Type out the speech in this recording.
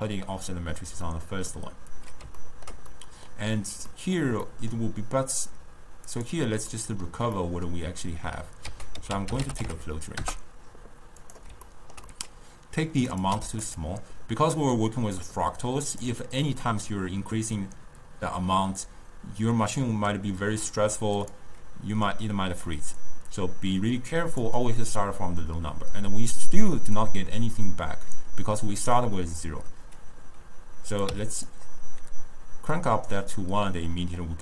heading offset matrix is on the first line. And here it will be but. So here let's just recover what we actually have. So I'm going to take a float range. Take the amount to small. Because we're working with fractals, if any times you're increasing the amount, your machine might be very stressful, it might freeze. So be really careful, always start from the low number. And we still do not get anything back because we started with 0. So let's crank up that to 1, then immediately we